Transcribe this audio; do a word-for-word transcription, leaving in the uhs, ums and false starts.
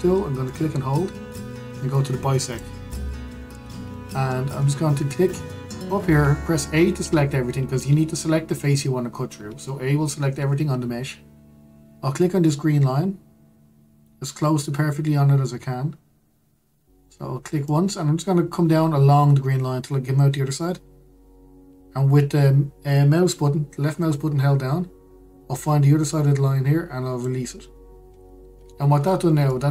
still. I'm going to click and hold and go to the bisect. And I'm just going to click up here, press A to select everything, because you need to select the face you want to cut through. So A will select everything on the mesh. I'll click on this green line, as close to perfectly on it as I can. So I'll click once, and I'm just going to come down along the green line until I get out the other side. And with the uh, mouse button, the left mouse button held down, I'll find the other side of the line here and I'll release it. And what that does now, that